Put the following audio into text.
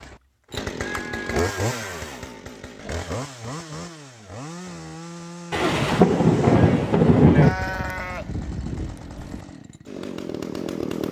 (no speech)